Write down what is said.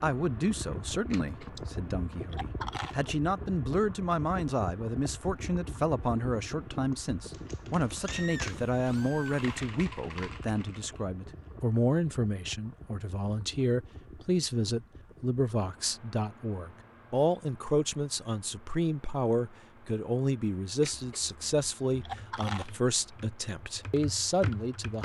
"I would do so, certainly," said Don Quixote, "had she not been blurred to my mind's eye by the misfortune that fell upon her a short time since, one of such a nature that I am more ready to weep over it than to describe it." For more information or to volunteer, please visit LibriVox.org. All encroachments on supreme power could only be resisted successfully on the first attempt. Raised suddenly to the